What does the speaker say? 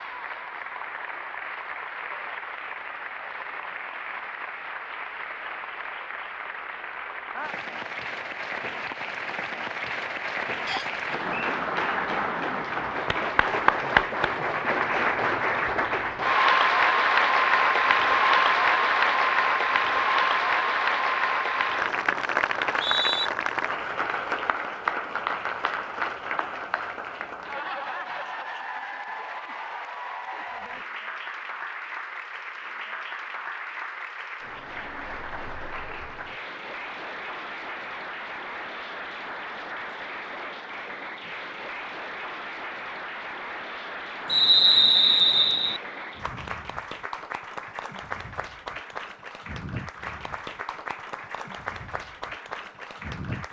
(no speech)